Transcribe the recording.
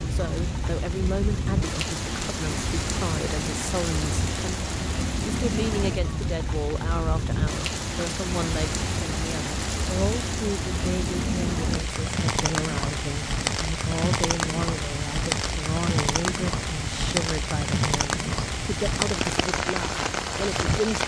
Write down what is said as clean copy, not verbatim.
So, though every moment added to his repugnance, his pride, and his sullenness of temper, he stood leaning against the dead wall hour after hour, first on one leg, then on the other. All through the vaguely ambulances had been around him, and all day long they as if drawn and labored and shivered by the hand. To get out of this wood now, when it begins